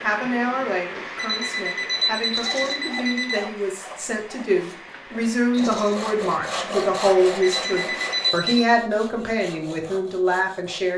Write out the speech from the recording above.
Half an hour later, Colonel Smith, having performed the duty that he was sent to do, resumed the homeward march with the whole of his troop, for he had no companion with whom to laugh and share